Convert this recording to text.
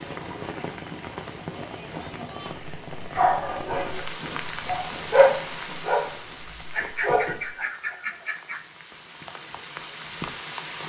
(no speech)